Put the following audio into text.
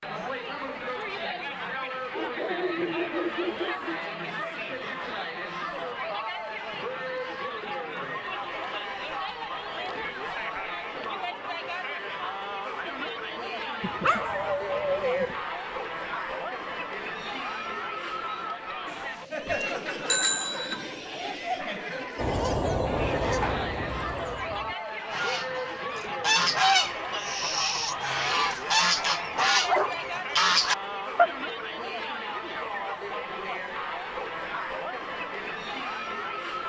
(no speech)